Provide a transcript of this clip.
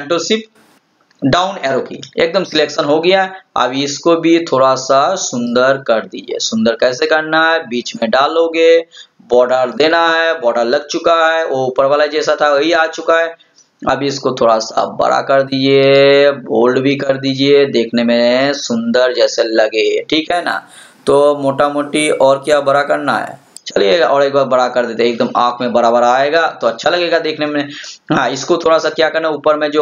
Shift down arrow की, एकदम selection हो गया। अब इसको भी थोड़ा सा सुंदर कर दीजिए। सुंदर कैसे करना है, बीच में डालोगे, बॉर्डर देना है, बॉर्डर लग चुका है, वो ऊपर वाला जैसा था वही आ चुका है। अब इसको थोड़ा सा बड़ा कर दीजिए, बोल्ड भी कर दीजिए, देखने में सुंदर जैसे लगे, ठीक है ना। तो मोटा मोटी और क्या बड़ा करना है, चलिए और एक बार बड़ा कर देते हैं, एकदम आंख में बराबर आएगा तो अच्छा लगेगा देखने में। हाँ, इसको थोड़ा सा क्या करना, ऊपर में जो